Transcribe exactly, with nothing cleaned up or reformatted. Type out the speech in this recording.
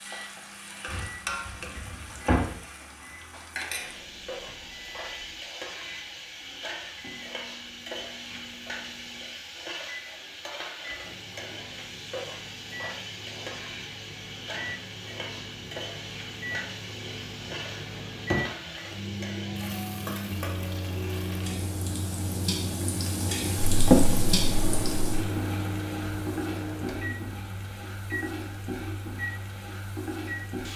(no speech)